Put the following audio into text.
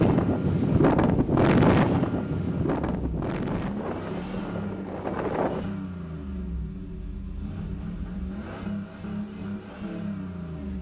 (no speech)